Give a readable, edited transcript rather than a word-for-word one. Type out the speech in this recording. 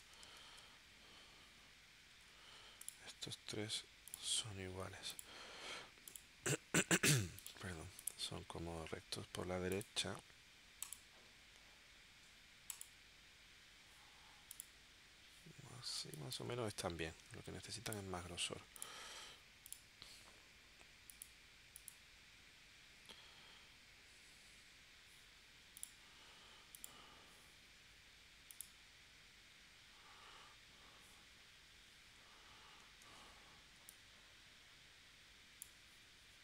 Estos tres son iguales. Perdón, son como rectos por la derecha. Así más o menos están bien. Lo que necesitan es más grosor.